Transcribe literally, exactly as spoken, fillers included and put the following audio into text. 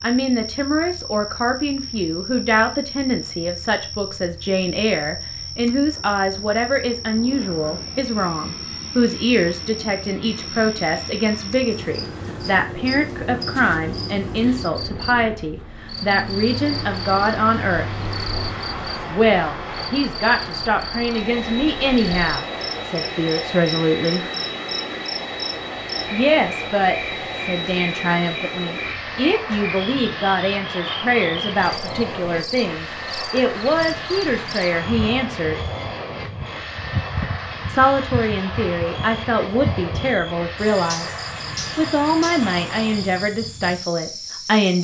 I mean the timorous or carping few who doubt the tendency of such books as Jane Eyre, in whose eyes whatever is unusual is wrong, whose ears detect in each protest against bigotry, that parent of crime and insult to piety, that regent of God on earth. "Well, he's got to stop praying against me anyhow," said Felix resolutely. "Yes, but," said Dan triumphantly, "if you believe God answers prayers about particular things, it was Peter's prayer he answered." Solitary in theory, I felt would be terrible if realized. With all my might I endeavored to stifle it. I endeavored